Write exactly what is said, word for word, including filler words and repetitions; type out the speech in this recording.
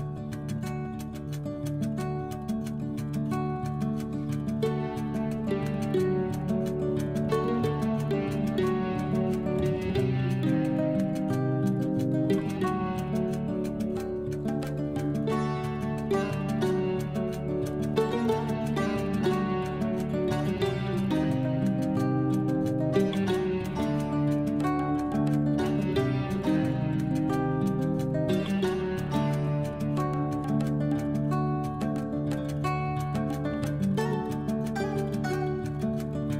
(no speech)